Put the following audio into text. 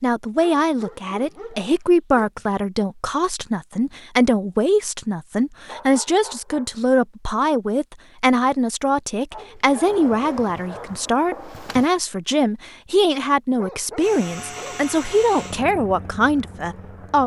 Now, the way I look at it, a hickory bark ladder don't cost nothing and don't waste nothing, and it's just as good to load up a pie with and hide in a straw tick as any rag ladder you can start. And as for Jim, he ain't had no experience, and so he don't care what kind of a